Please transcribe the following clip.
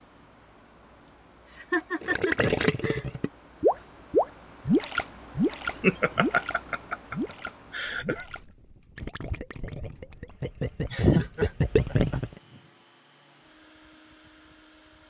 (no speech)